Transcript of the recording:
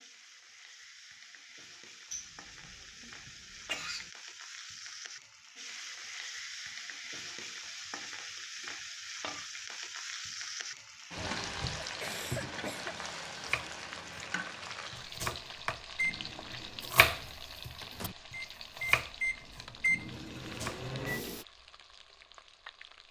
(no speech)